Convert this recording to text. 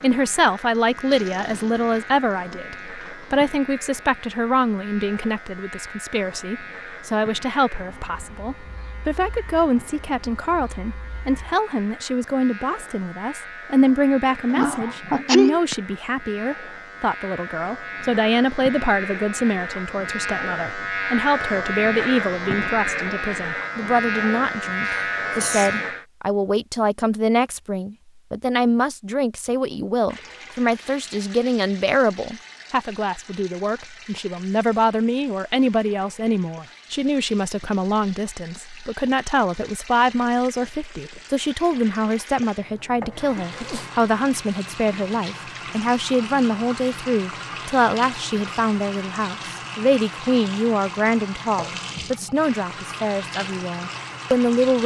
In herself, I like Lydia as little as ever I did, but I think we've suspected her wrongly in being connected with this conspiracy, so I wish to help her if possible. But if I could go and see Captain Carlton and tell him that she was going to Boston with us, and then bring her back a message, I know she'd be happier, thought the little girl. So Diana played the part of a good Samaritan towards her stepmother, and helped her to bear the evil of being thrust into prison. The brother did not drink, but said, "I will wait till I come to the next spring, but then I must drink, say what you will, for my thirst is getting unbearable. Half a glass will do the work, and she will never bother me or anybody else any more." She knew she must have come a long distance, but could not tell if it was 5 miles or 50. So she told them how her stepmother had tried to kill her, how the huntsman had spared her life, and how she had run the whole day through, till at last she had found their little house. "Lady Queen, you are grand and tall, but Snowdrop is fairest of you all." When the little